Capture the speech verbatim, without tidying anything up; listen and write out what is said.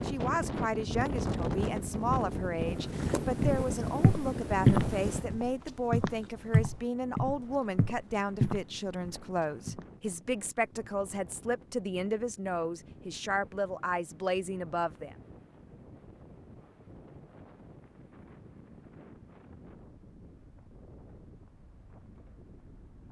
She was quite as young as Toby and small of her age, but there was an old look about her face that made the boy think of her as being an old woman cut down to fit children's clothes. His big spectacles had slipped to the end of his nose, his sharp little eyes blazing above them.